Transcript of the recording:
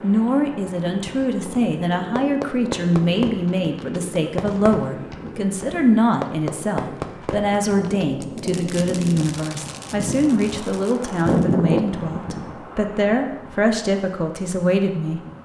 Nor is it untrue to say that a higher creature may be made for the sake of a lower, considered not in itself, but as ordained to the good of the universe. I soon reached the little town where the maiden dwelt, but there fresh difficulties awaited me.